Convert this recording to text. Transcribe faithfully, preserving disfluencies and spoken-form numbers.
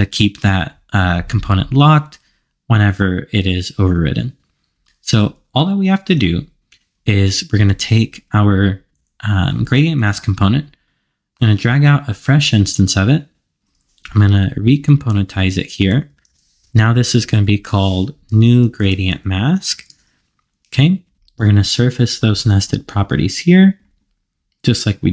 keep that uh, component locked whenever it is overridden. So all that we have to do is we're going to take our um, gradient mask component. I'm going to drag out a fresh instance of it. I'm going to recomponentize it here. Now this is going to be called new gradient mask. Okay, we're going to surface those nested properties here, just like we